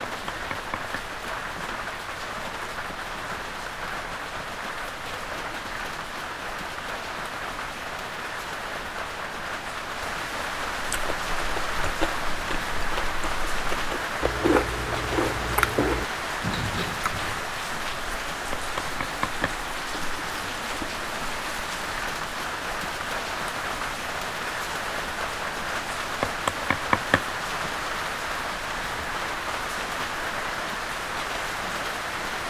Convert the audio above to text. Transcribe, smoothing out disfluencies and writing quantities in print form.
(no speech)